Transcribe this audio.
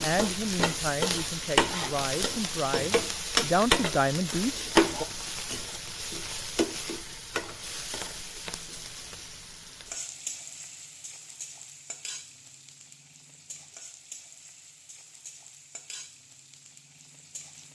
And in the meantime, we can take some rides and drive down to Diamond Beach.